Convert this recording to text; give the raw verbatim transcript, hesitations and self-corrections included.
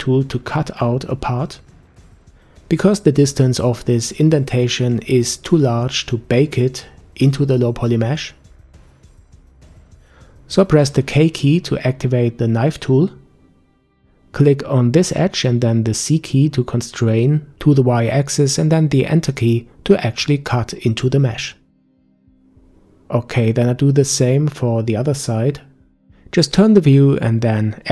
tool to cut out a part. Because the distance of this indentation is too large to bake it into the low poly mesh. So press the K key to activate the knife tool. Click on this edge and then the C key to constrain to the Y axis and then the Enter key to actually cut into the mesh. Okay, then I do the same for the other side. Just turn the view and then